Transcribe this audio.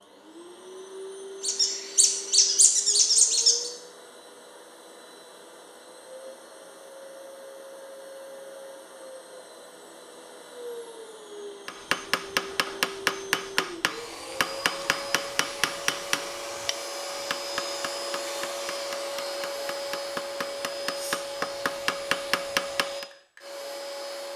(no speech)